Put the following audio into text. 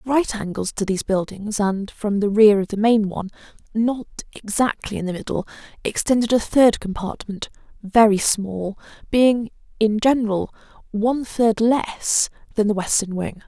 right angles to these buildings, and from the rear of the main one, not exactly in the middle, extended a third compartment, very small, being, in general, 1/3 less than the western wing.